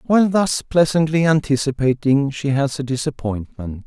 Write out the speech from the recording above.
while thus pleasantly anticipating she has a disappointment.